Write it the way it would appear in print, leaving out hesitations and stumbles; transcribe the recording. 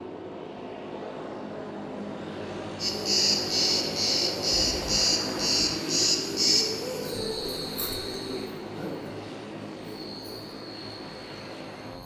(no speech)